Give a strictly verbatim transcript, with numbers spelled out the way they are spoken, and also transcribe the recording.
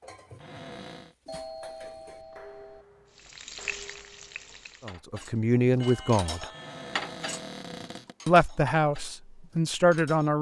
Of communion with God. Left the house and started on our